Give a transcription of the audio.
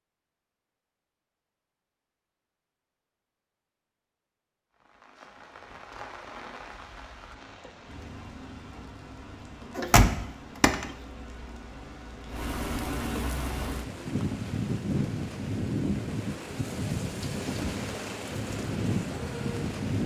(no speech)